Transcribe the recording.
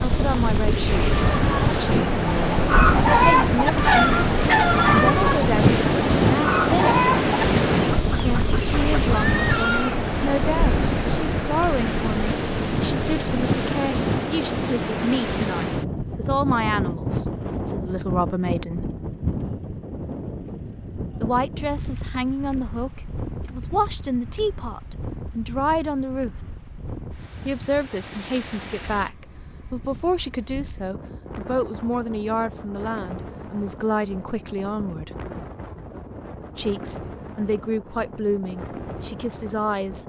I put on my red shoes, said she. Peggy's never seen me. Then I'll go down to the wood and ask Peg. Yes, she is longing for me, no doubt. She's sorrowing for me, as she did for little Kay. You should sleep with me tonight, with all my animals, said the little robber maiden. The white dress is hanging on the hook. It was washed in the teapot and dried on the roof. He observed this and hastened to get back, but before she could do so, the boat was more than a yard from the land and was gliding quickly onward. Cheeks, and they grew quite blooming. She kissed his eyes,